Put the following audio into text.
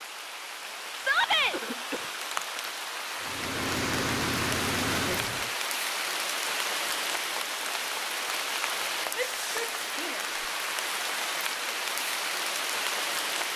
Stop it!